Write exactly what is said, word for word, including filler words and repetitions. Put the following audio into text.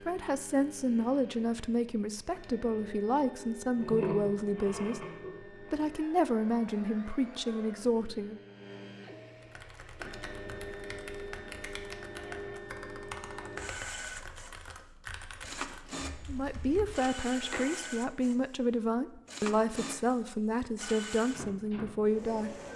Fred has sense and knowledge enough to make him respectable if he likes in some good worldly business, but I can never imagine him preaching and exhorting. He might be a fair parish priest without being much of a divine. Life itself, and that is to have done something before you die.